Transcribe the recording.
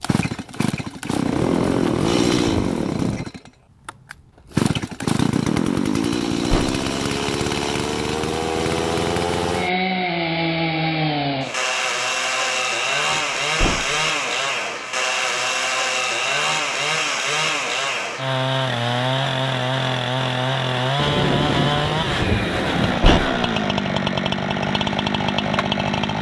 (no speech)